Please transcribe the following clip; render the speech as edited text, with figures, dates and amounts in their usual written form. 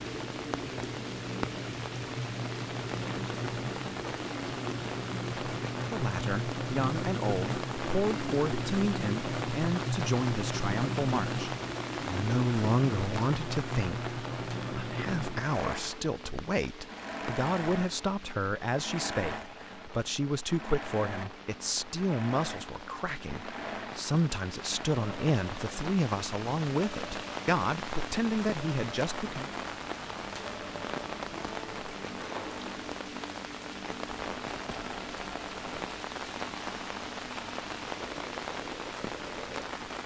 The latter, young and old, poured forth to meet him and to join his triumphal march. I no longer wanted to think. A half hour still to wait. The god would have stopped her as she spake, but she was too quick for him. Its steel muscles were cracking. Sometimes it stood on end, the three of us along with it. God, pretending that he had just become...